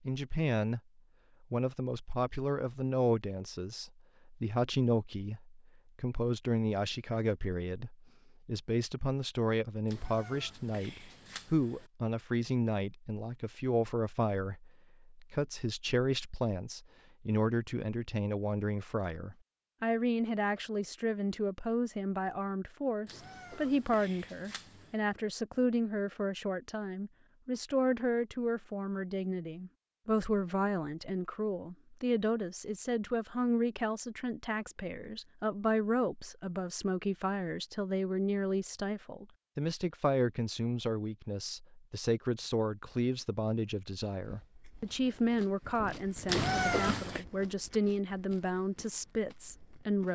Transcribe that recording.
In Japan, one of the most popular of the No dances, the Hachinoki, composed during the Ashikaga period, is based upon the story of an impoverished knight who, on a freezing night and lack of fuel for a fire, cuts his cherished plants in order to entertain a wandering friar. Irene had actually striven to oppose him by armed force, but he pardoned her, and after secluding her for a short time, restored her to her former dignity. Both were violent and cruel. Theodotus is said to have hung recalcitrant taxpayers up by ropes above smoky fires till they were nearly stifled. The mystic fire consumes our weakness. The sacred sword cleaves the bondage of desire. The chief men were caught and sent to the capital, where Justinian had them bound to spits and